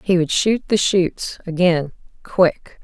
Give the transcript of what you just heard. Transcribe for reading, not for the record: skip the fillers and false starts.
He would shoot the chutes, again, quick.